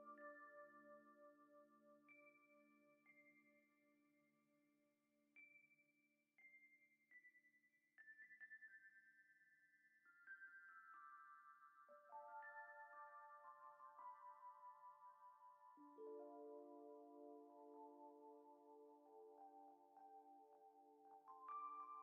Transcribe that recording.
(no speech)